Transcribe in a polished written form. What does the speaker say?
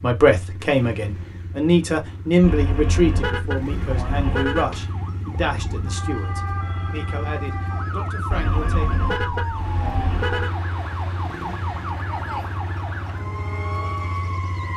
My breath came again. Anita nimbly retreated before Miko's angry rush. He dashed at the steward. Miko added, Dr. Frank will take me.